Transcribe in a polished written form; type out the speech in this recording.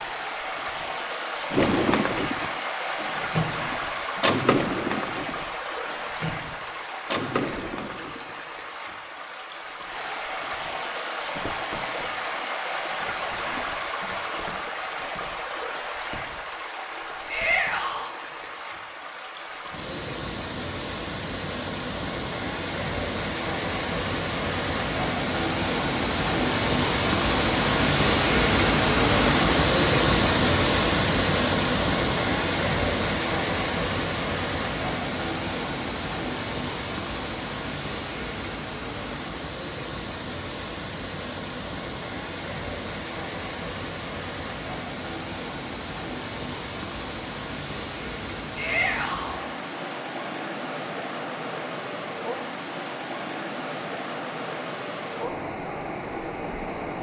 (no speech)